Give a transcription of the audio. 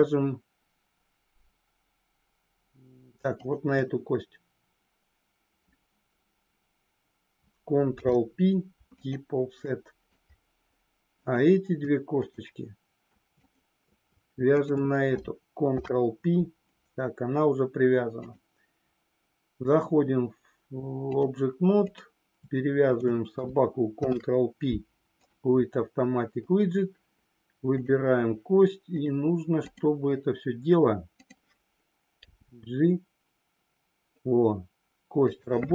Скажем, так, вот на эту кость. Ctrl-P, тип Offset. А эти две косточки вяжем на эту. Ctrl-P. Так, она уже привязана. Заходим в Object Mode. Перевязываем собаку Ctrl-P. Будет Automatic Widget. Выбираем кость. И нужно, чтобы это все дело... G. Вот. Кость работает.